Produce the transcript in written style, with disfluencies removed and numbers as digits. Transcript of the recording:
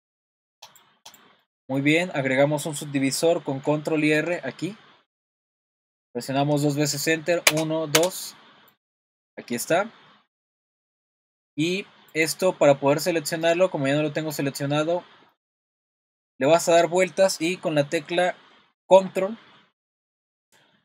Muy bien, agregamos un subdivisor con control y R aquí. Presionamos 2 veces Enter, 1, 2. Aquí está. Y esto, para poder seleccionarlo, como ya no lo tengo seleccionado, le vas a dar vueltas y con la tecla control